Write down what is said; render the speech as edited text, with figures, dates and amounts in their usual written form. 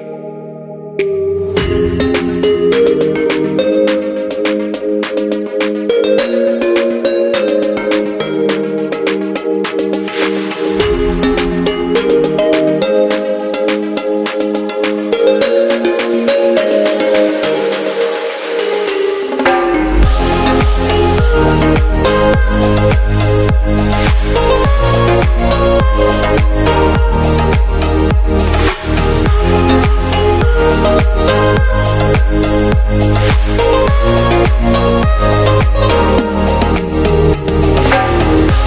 (no speech)